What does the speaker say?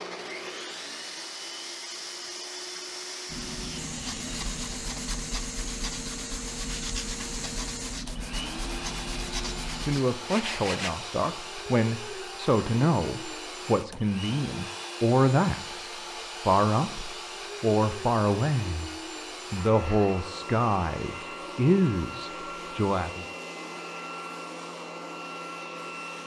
Into a flesh-colored nostoc, when so to know what's convenient or that, far up or far away, the whole sky is gelatinous.